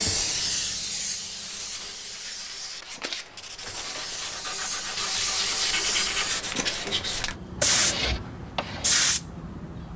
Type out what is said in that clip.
(no speech)